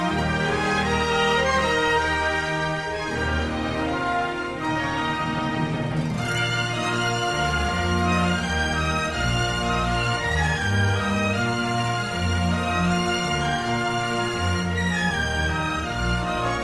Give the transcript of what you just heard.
(no speech)